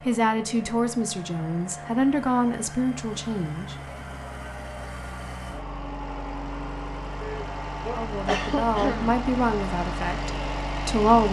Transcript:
His attitude towards Mr. Jones had undergone a spiritual change. The bell might be rung without effect. To all